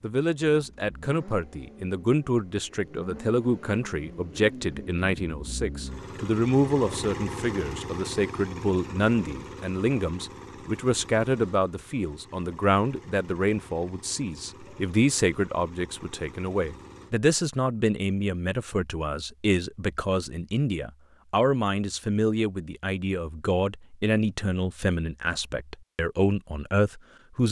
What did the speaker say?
The villagers at Kanuparthi in the Guntur district of the Telugu country objected in 1906 to the removal of certain figures of the sacred bull Nandi and lingams which were scattered about the fields on the ground that the rainfall would cease if these sacred objects were taken away. That this has not been a mere metaphor to us is because in India, our mind is familiar with the idea of God in an eternal feminine aspect, their own on earth, whose